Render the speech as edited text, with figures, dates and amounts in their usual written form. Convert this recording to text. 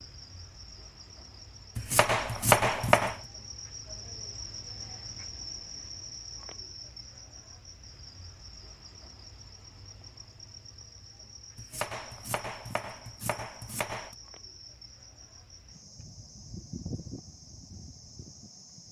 (no speech)